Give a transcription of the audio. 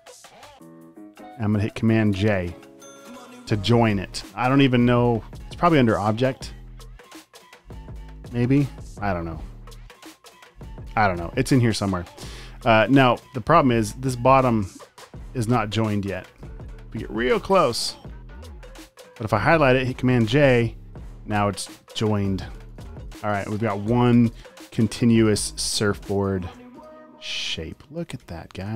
And I'm going to hit Command J to join it. I don't even know. It's probably under Object. Maybe. I don't know. It's in here somewhere. Now, the problem is this bottom is not joined yet. We get real close. But if I highlight it, hit Command J, now it's joined. All right, we've got one continuous surfboard shape. Look at that, guys.